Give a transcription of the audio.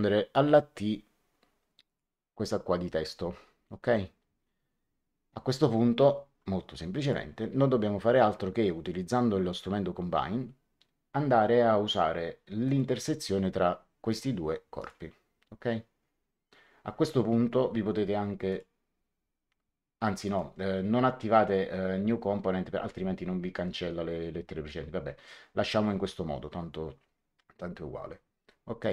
alla T questa qua di testo, ok? A questo punto, molto semplicemente, non dobbiamo fare altro che, utilizzando lo strumento combine, andare a usare l'intersezione tra questi due corpi, ok? A questo punto vi potete anche, anzi no, non attivate new component, altrimenti non vi cancella le lettere precedenti, vabbè, lasciamo in questo modo, tanto è uguale, ok?